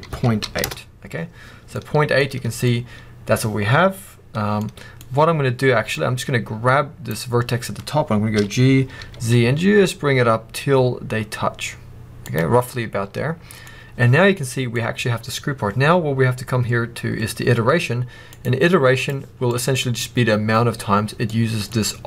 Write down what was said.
0.8. Okay, so 0.8, you can see that's what we have. What I'm going to do, actually, I'm just going to grab this vertex at the top. I'm going to go G, Z, and just bring it up till they touch. Okay, roughly about there. And now you can see we actually have the screw part. Now what we have to come here to is the iteration. And the iteration will essentially just be the amount of times it uses this